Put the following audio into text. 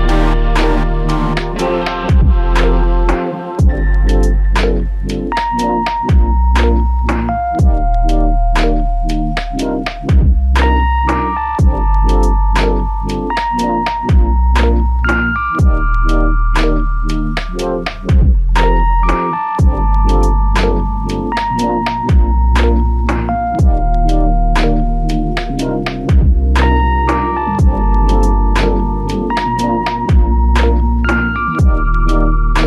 (no speech)